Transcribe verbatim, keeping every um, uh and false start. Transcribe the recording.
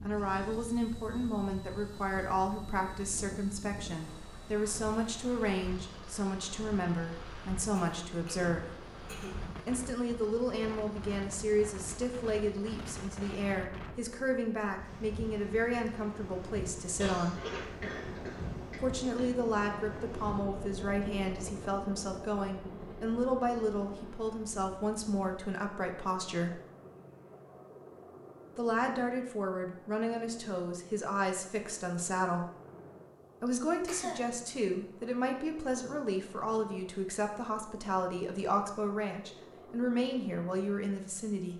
An arrival was an important moment that required all who practiced circumspection. There was so much to arrange, so much to remember, and so much to observe. Instantly, the little animal began a series of stiff-legged leaps into the air, his curving back making it a very uncomfortable place to sit on. Fortunately, the lad gripped the pommel with his right hand as he felt himself going, and little by little he pulled himself once more to an upright posture. The lad darted forward, running on his toes, his eyes fixed on the saddle. I was going to suggest, too, that it might be a pleasant relief for all of you to accept the hospitality of the Oxbow Ranch and remain here while you were in the vicinity.